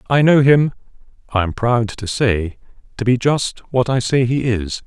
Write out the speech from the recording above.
I know him, I am proud to say, to be just what I say he is,